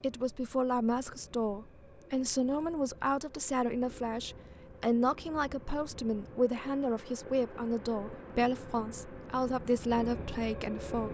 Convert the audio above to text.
It was before La Masque's door, and Sir Norman was out of the saddle in a flash, and knocking like a postman with the handle of his whip on the door, belled France out of this land of plague and fog.